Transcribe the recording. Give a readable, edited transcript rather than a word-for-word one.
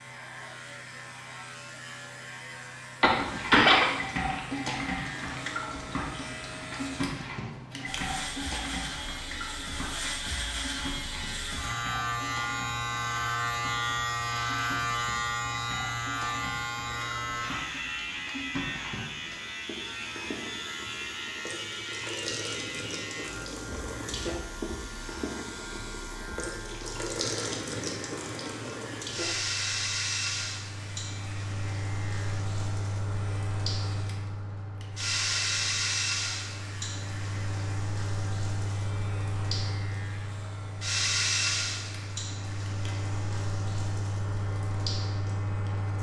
(no speech)